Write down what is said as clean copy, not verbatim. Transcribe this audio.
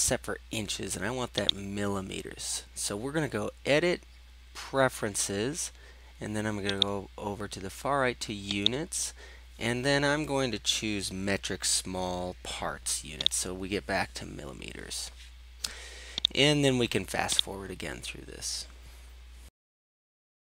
set for inches, and I want that millimeters. So we're going to go Edit, Preferences, and then I'm going to go over to the far right to Units, and then I'm going to choose Metric Small Parts Units, so we get back to millimeters. And then we can fast forward again through this.